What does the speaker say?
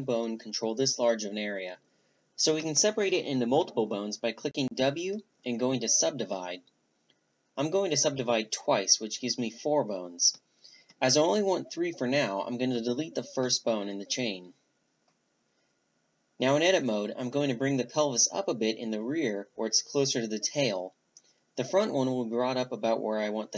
bone control this large of an area. So we can separate it into multiple bones by clicking W and going to subdivide. I'm going to subdivide twice, which gives me 4 bones. As I only want 3 for now, I'm going to delete the first bone in the chain. Now in edit mode, I'm going to bring the pelvis up a bit in the rear where it's closer to the tail. The front one will be brought up about where I want the